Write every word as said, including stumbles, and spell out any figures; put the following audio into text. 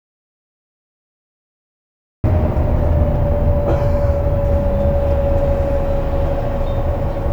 (no speech)